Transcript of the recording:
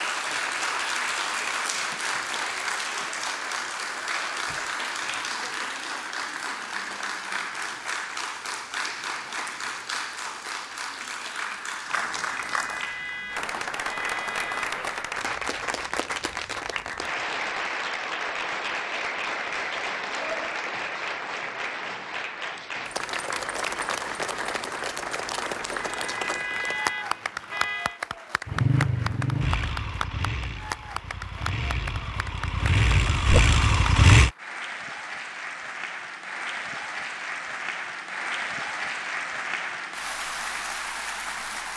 (no speech)